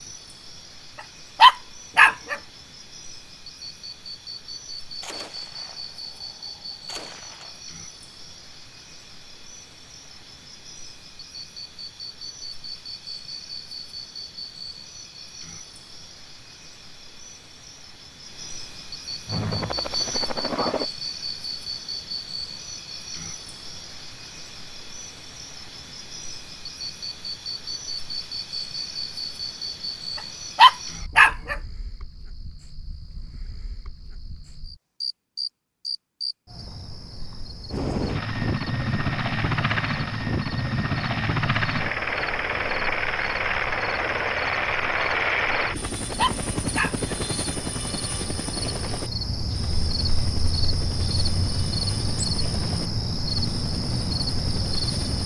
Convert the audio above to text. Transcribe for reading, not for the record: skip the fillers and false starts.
(no speech)